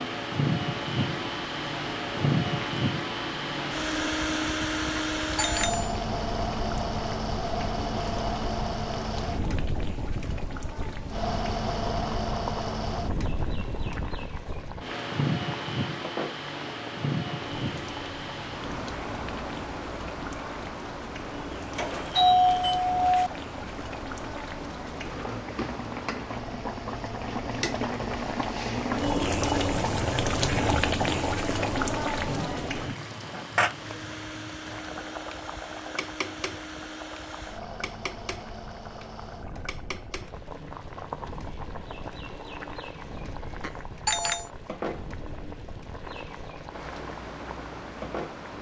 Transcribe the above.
(no speech)